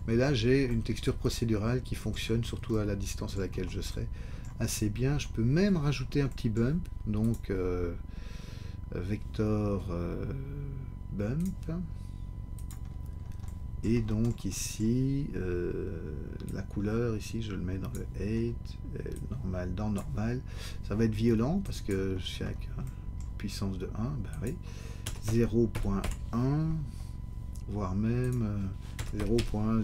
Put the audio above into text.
Mais là, j'ai une texture procédurale qui fonctionne, surtout à la distance à laquelle je serai, assez bien. Je peux même rajouter un petit bump, donc vector bump. Et donc ici, la couleur, ici je le mets dans le 8, normal, dans normal. Ça va être violent parce que chaque puissance de 1, ben oui, 0.1, voire même 0.01.